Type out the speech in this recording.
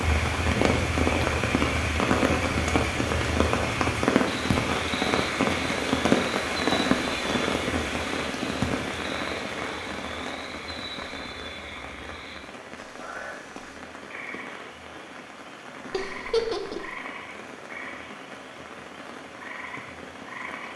(no speech)